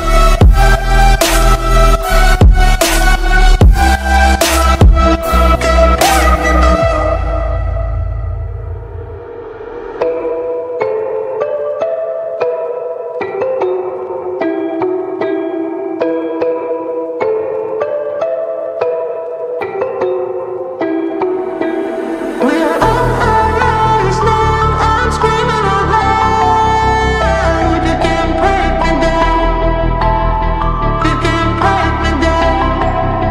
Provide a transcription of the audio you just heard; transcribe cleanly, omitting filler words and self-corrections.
(no speech)